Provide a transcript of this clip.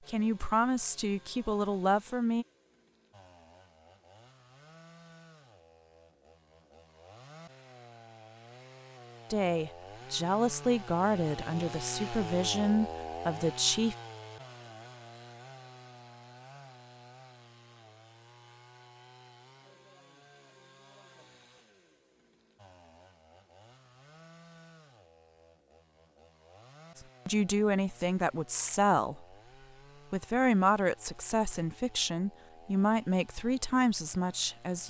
Can you promise to keep a little love for me? Stay jealously guarded under the supervision of the chief. Would you do anything that would sell? With very moderate success in fiction, you might make 3 times as much as